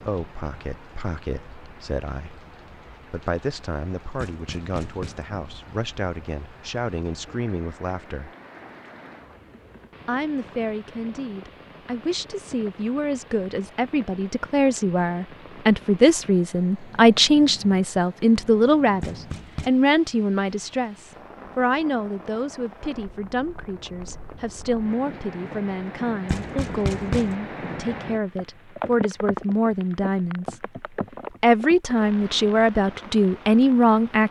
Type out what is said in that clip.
"Oh, Pocket, Pocket," said I. But by this time the party, which had gone towards the house, rushed out again, shouting and screaming with laughter. "I'm the Fairy Candide. I wish to see if you are as good as everybody declares you are, and for this reason I changed myself into the little rabbit and ran to you in my distress, for I know that those who have pity for dumb creatures have still more pity for mankind. The gold ring, take care of it, for it is worth more than diamonds. Every time that you are about to do any wrong action,